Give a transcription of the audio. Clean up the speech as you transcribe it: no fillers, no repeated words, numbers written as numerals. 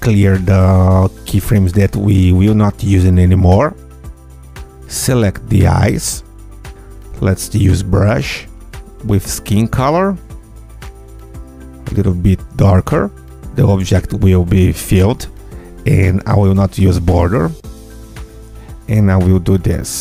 clear the keyframes that we will not use anymore. Select the eyes. Let's use brush with skin color, a little bit darker. The object will be filled, and I will not use border, and I will do this.